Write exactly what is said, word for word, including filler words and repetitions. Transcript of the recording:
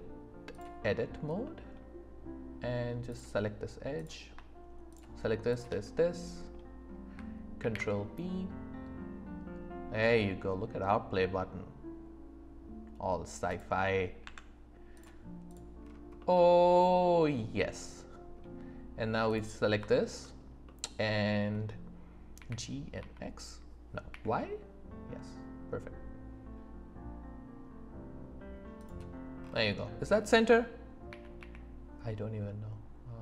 edit mode and just select this edge, select this, this, this, Control B. There you go, look at our play button. All sci-fi. Oh yes. And now we select this and G and X, no, Y, yes, perfect. There you go. Is that center? I don't even know.